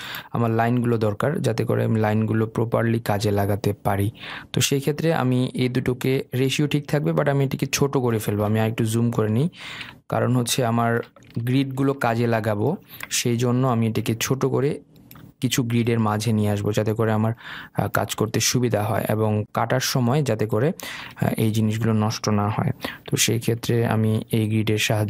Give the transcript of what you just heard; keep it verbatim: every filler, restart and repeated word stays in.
আমার লাইনগুলো দরকার যাতে করে আমি লাইনগুলো প্রপারলি কাজে লাগাতে পারি। তো সেই ক্ষেত্রে আমি এই দুটোকে রেশিও ঠিক থাকবে, বাট আমি এটিকে ছোট করে ফেলবো। আমি আরেকটু জুম করে নিই, কারণ হচ্ছে আমার গ্রিডগুলো কাজে লাগাবো, সেই জন্য আমি এটিকে ছোট করে কিছু গ্রিডের মাঝে নিয়ে আসবো যাতে করে আমার কাজ করতে সুবিধা হয় এবং কাটার সময় যাতে করে এই জিনিসগুলো নষ্ট না হয়। তো সেই ক্ষেত্রে আমি এই গ্রিডের সাহায্যে